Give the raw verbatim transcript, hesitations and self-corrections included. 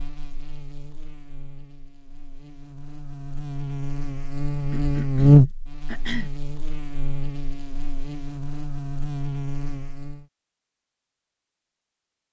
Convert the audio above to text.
(no speech)